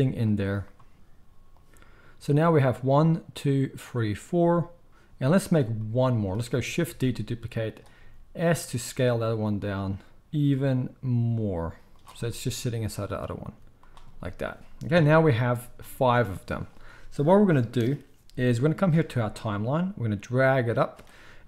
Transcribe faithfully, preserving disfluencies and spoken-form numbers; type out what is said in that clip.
in there. So now we have one, two, three, four, and let's make one more. Let's go Shift D to duplicate, S to scale that one down even more. So it's just sitting inside the other one, like that. Okay, now we have five of them. So what we're gonna do is we're gonna come here to our timeline, we're gonna drag it up,